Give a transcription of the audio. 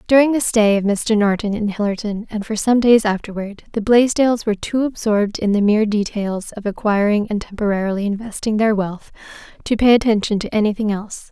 During the stay of Mr. Norton in Hillerton, and for some days afterward, the Blaisdells were too absorbed in the mere details of acquiring and temporarily investing their wealth to pay attention to anything else.